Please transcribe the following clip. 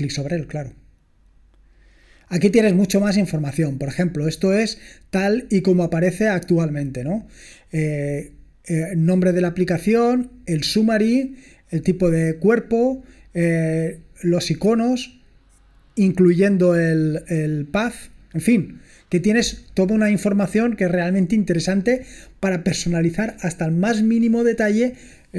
clic sobre él, claro. Aquí tienes mucho más información. Por ejemplo, esto es tal y como aparece actualmente, ¿no? Nombre de la aplicación, el summary, el tipo de cuerpo, los iconos, incluyendo el path, en fin, que tienes toda una información que es realmente interesante para personalizar hasta el más mínimo detalle